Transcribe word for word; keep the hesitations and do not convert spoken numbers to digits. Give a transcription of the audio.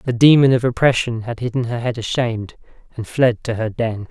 The demon of oppression had hidden her head ashamed, and fled to her den.